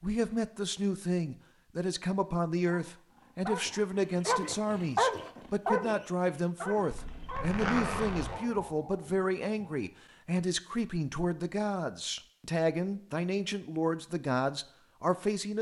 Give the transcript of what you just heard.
We have met this new thing that has come upon the earth, and have striven against its armies, but could not drive them forth. And the new thing is beautiful, but very angry, and is creeping toward the gods. Tagan, thine ancient lords, the gods, are facing